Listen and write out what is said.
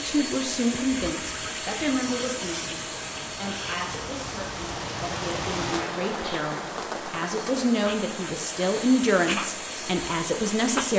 She was soon convinced that their member was innocent, and as it was certain that he had been in great peril, as it was known that he was still in durance, and as it was necessary